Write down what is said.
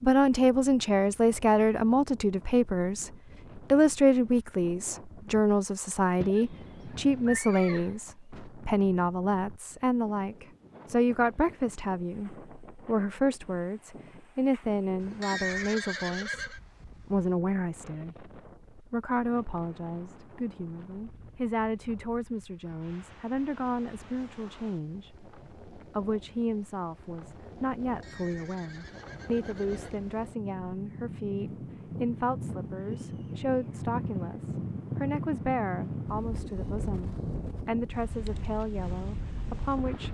but on tables and chairs lay scattered a multitude of papers, illustrated weeklies, journals of society, cheap miscellanies, penny novelettes, and the like. "So you got breakfast, have you?" were her first words, in a thin and rather nasal voice. "Wasn't aware I stared." Ricardo apologized, good-humoredly. His attitude towards Mr. Jones had undergone a spiritual change, of which he himself was not yet fully aware. Beneath a loose, thin dressing gown, her feet, in felt slippers, showed stockingless. Her neck was bare, almost to the bosom, and the tresses of pale yellow, upon which